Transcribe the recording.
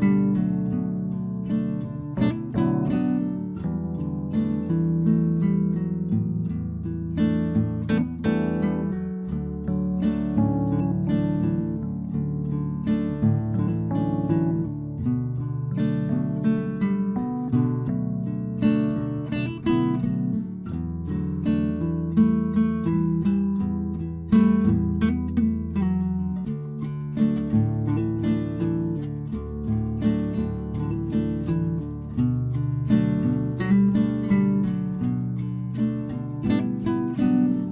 (no speech)